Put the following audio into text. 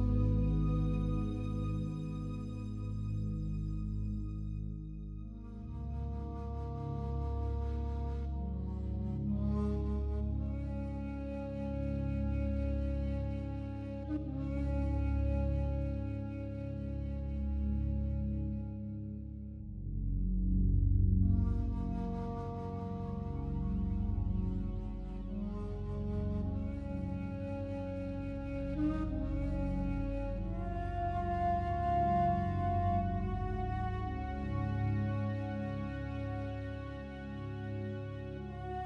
(no speech)